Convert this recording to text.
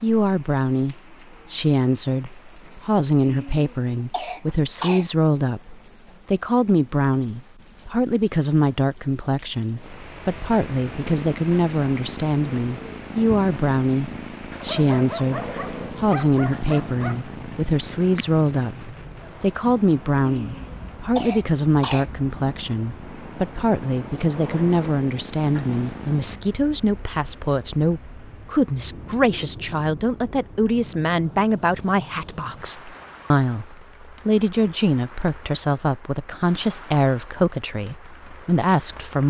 "You are Brownie," she answered, pausing in her papering, with her sleeves rolled up. They called me Brownie, partly because of my dark complexion, but partly because they could never understand me. "You are Brownie," she answered, pausing in her papering, with her sleeves rolled up. They called me Brownie, partly because of my dark complexion, but partly because they could never understand me. No mosquitoes, no passports, no... Goodness gracious, child, don't let that odious man bang about my hat-box. Lady Georgina perked herself up with a conscious air of coquetry, and asked for